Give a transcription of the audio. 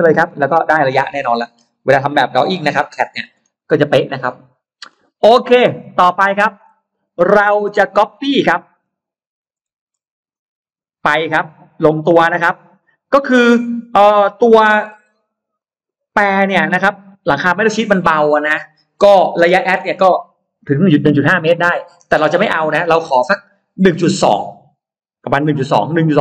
เลยครับแล้วก็ได้ระยะแน่นอนละเวลาทำแบบ drawing นะครับ CAD เนี่ยก็จะเป๊ะนะครับโอเคต่อไปครับเราจะ copy ครับไปครับลงตัวนะครับก็คือตัวแปรเนี่ยนะครับหลังคาเมทัลชีทมันเบานะก็ระยะแอดเนี่ยก็ถึง 1.5 เมตรได้แต่เราจะไม่เอานะเราขอสัก 1.2 ประมาณ 1.2